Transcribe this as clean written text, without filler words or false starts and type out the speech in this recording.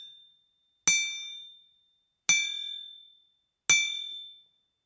(no speech)